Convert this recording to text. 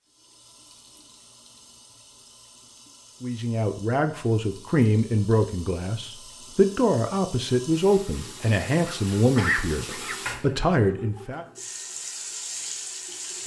Squeezing out ragfuls of cream in broken glass, the door opposite was opened and a handsome woman appeared, attired in fat...